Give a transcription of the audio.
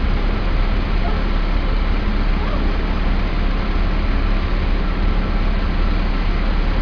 (no speech)